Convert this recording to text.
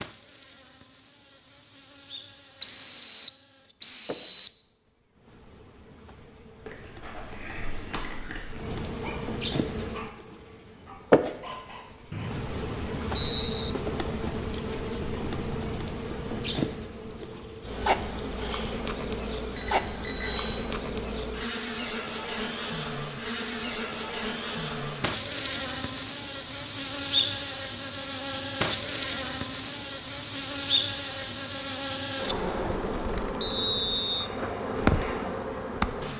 (no speech)